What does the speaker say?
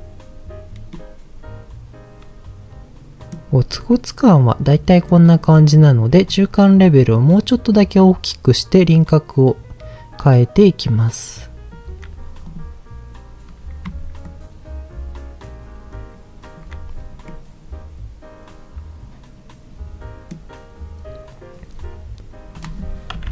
ゴツゴツ感はだいたいこんな感じなので、中間レベルをもうちょっとだけ大きくして輪郭を変えていきます。